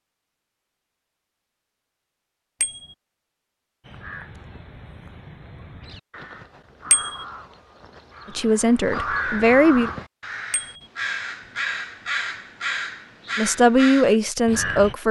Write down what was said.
She was entered. Very beautiful. Miss W. Astons Oakford.